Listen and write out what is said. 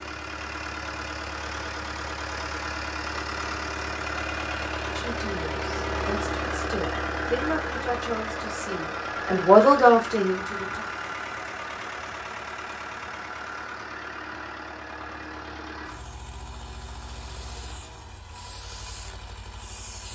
Still, then I put our chance to sea and waddled after him to the top.